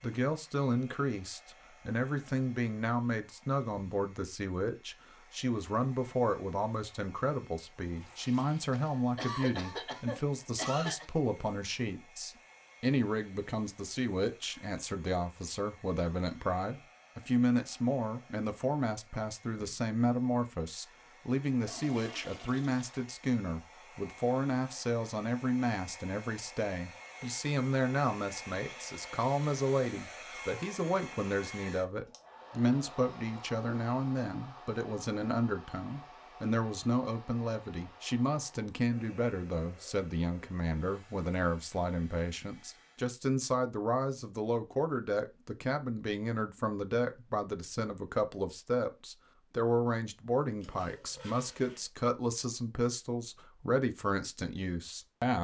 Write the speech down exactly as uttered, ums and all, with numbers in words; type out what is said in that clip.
The gale still increased, and everything being now made snug on board the Sea Witch, she was run before it with almost incredible speed. She minds her helm like a beauty, and feels the slightest pull upon her sheets. "Any rig becomes the Sea Witch," answered the officer, with evident pride. A few minutes more, and the foremast passed through the same metamorphosis, leaving the Sea Witch a three-masted schooner, with fore and aft sails on every mast and every stay. "You see him there now, messmates, as calm as a lady, but he's awake when there's need of it." Men spoke to each other now and then, but it was in an undertone, and there was no open levity. "She must and can do better, though," said the young commander, with an air of slight impatience. Just inside the rise of the low quarter-deck, the cabin being entered from the deck by the descent of a couple of steps, there were arranged boarding pikes, muskets, cutlasses, and pistols, ready for instant use.